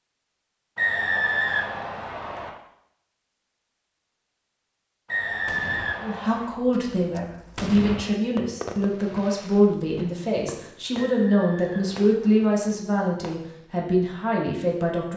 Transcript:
How cold they were, and even Tremulous looked the ghost boldly in the face. She would have known that Miss Ruth Levice's vanity had been highly fed by Dr.